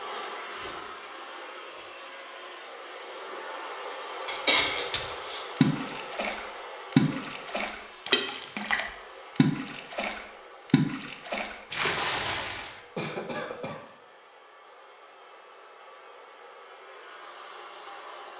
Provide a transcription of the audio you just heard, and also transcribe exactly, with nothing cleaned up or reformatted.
(no speech)